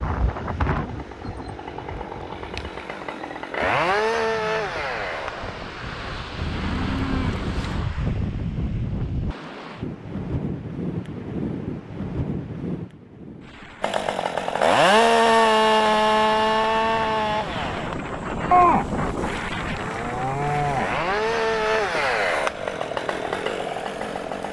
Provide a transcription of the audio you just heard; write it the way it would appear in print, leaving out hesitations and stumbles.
(no speech)